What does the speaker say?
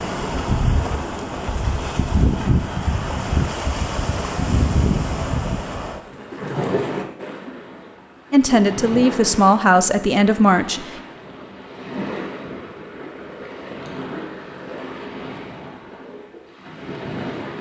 He intended to leave the small house at the end of March.